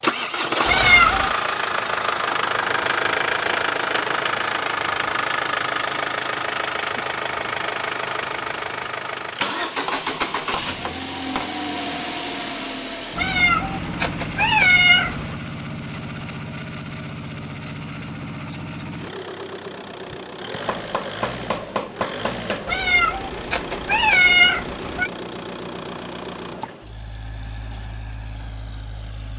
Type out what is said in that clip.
(no speech)